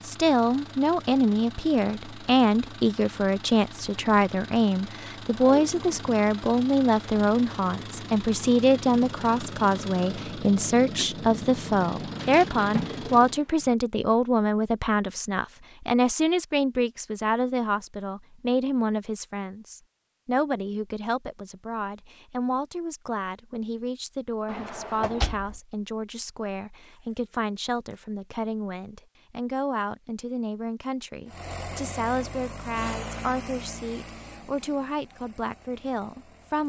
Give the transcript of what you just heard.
Still no enemy appeared, and, eager for a chance to try their aim, the boys of the square boldly left their own haunts, and proceeded down the cross causeway in search of the foe. Thereupon Walter presented the old woman with a pound of snuff, and as soon as Green Breeks was out of the hospital made him one of his friends. Nobody who could help it was abroad, and Walter was glad when he reached the door of his father's house in George's Square, and could find shelter from the cutting wind, and go out into the neighbouring country, to Salisbury Crags, Arthur's Seat, or to a height called Blackford Hill, from